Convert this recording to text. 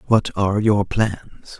What are your plans?